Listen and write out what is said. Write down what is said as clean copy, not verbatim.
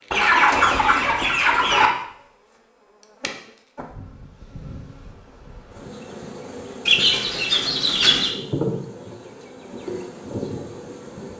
(no speech)